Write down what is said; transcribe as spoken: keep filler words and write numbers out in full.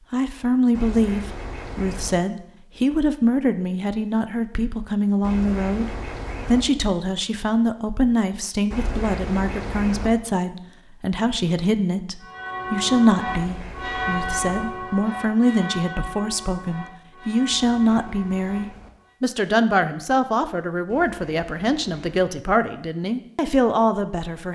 "I firmly believe," Ruth said, "he would have murdered me had he not heard people coming along the road." Then she told how she found the open knife stained with blood at Margaret Carne's bedside, and how she had hidden it. "You shall not be," Ruth said, more firmly than she had before spoken. "You shall not be, Mary." Mister Dunbar himself offered a reward for the apprehension of the guilty party, didn't he? "I feel all the better for